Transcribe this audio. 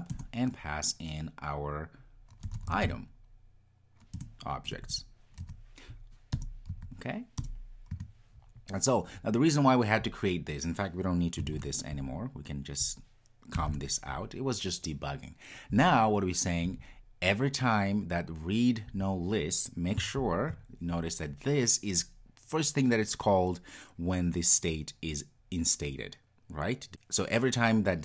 and pass in our item objects. Okay? And so now the reason why we had to create this, in fact, we don't need to do this anymore. We can just comment this out. It was just debugging. Now what are we saying? Every time that read no list, make sure, notice that this is first thing that it's called when this state is instated, right? So every time that